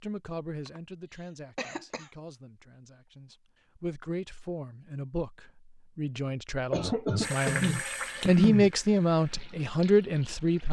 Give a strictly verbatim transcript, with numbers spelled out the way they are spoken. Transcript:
Doctor Macabre has entered the transactions, he calls them transactions, with great form in a book, rejoined Traddles, smiling, and he makes the amount a hundred and three pounds.